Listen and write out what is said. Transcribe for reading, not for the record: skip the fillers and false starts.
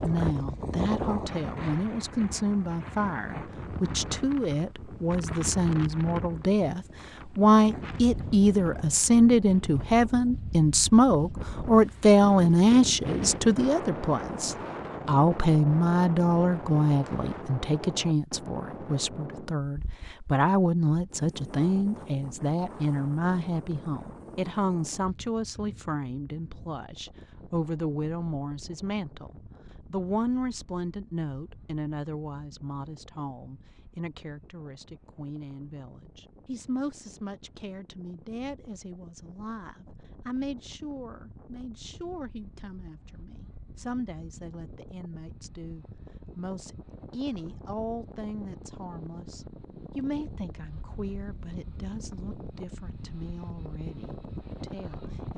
Now, that hotel, when it was consumed by fire, which to it was the same as mortal death, why, it either ascended into heaven in smoke or it fell in ashes to the other place. "I'll pay my dollar gladly and take a chance for it," whispered a third, "but I wouldn't let such a thing as that enter my happy home." It hung sumptuously framed in plush over the Widow Morris's mantel, the one resplendent note in an otherwise modest home in a characteristic Queen Anne village. "He's most as much cared to me dead as he was alive. I made sure he'd come after me." Some days they let the inmates do most any old thing that's harmless. "You may think I'm queer, but it does look different to me already. You tell.